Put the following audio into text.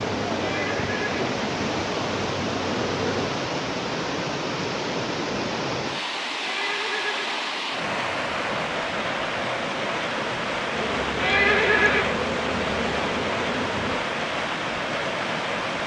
(no speech)